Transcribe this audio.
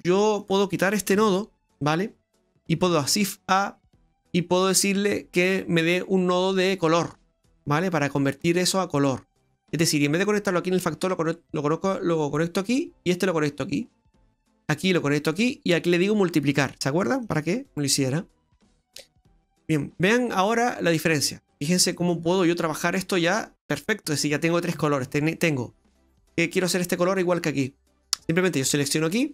yo puedo quitar este nodo, ¿vale? Y puedo shift A y puedo decirle que me dé un nodo de color, ¿vale? Para convertir eso a color. Es decir, en vez de conectarlo aquí en el factor, lo conecto aquí y este lo conecto aquí. Aquí lo conecto aquí y aquí le digo multiplicar. ¿Se acuerdan? ¿Para qué me lo hiciera? Bien, vean ahora la diferencia. Fíjense cómo puedo yo trabajar esto ya perfecto. Es decir, ya tengo 3 colores. ¿Qué quiero hacer este color igual que aquí? Simplemente yo selecciono aquí